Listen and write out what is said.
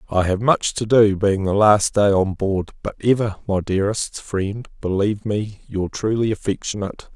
I have much to do, being the last day on board, but ever, my dearest friend, believe me, your truly affectionate